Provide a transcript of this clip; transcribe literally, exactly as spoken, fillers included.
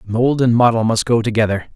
Mold and model must go together.